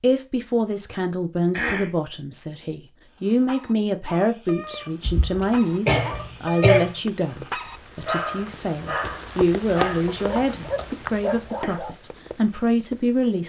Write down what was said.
"If before this candle burns to the bottom," said he, "you make me a pair of boots reaching to my knees, I will let you go. But if you fail, you will lose your head, the grave of the prophet, and pray to be released